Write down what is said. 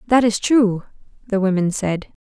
"That is true," the women said.